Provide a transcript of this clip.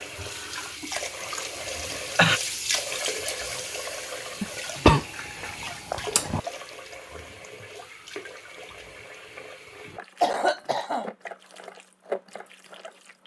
(no speech)